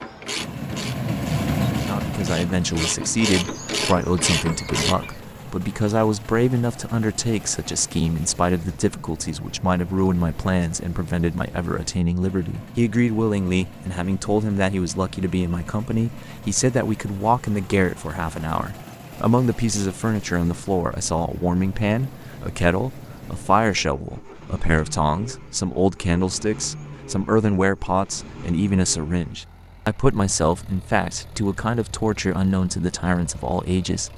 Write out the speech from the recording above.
Not because I eventually succeeded, or I owed something to good luck, but because I was brave enough to undertake such a scheme in spite of the difficulties which might have ruined my plans and prevented my ever attaining liberty. He agreed willingly, and having told him that he was lucky to be in my company, he said that we could walk in the garret for half an hour. Among the pieces of furniture on the floor, I saw a warming pan, a kettle, a fire shovel, a pair of tongs, some old candlesticks, some earthenware pots, and even a syringe. I put myself, in fact, to a kind of torture unknown to the tyrants of all ages.